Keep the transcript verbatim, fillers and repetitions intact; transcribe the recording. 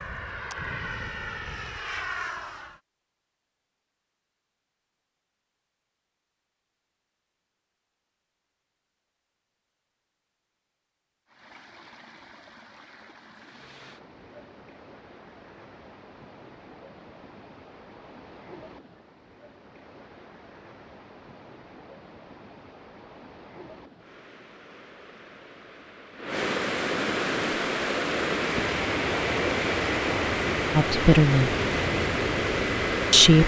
Up to bitterness, shape